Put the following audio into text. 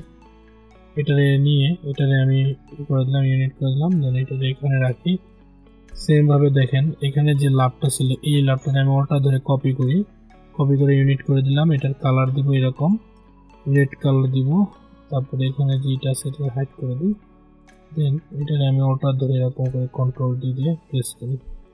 এটারে নিয়ে এটারে আমি করে দিলাম, ইউনিট করে দিলাম, দেন এটারে এখানে রাখি। সেম ভাবে দেখেন এখানে যে লাভটা ছিল এই লাভটা আমি ওটা ধরে কপি করি, কপি করে ইউনিট করে দিলাম। এটার কালার দিব এরকম রেড কালার দিব, তারপরে এখানে যেটা আছে সেটা হাইড করে দিই। দেন এটারে আমি ওটা ধরে এরকম করে কন্ট্রোল ডি দিয়ে প্রেস করি।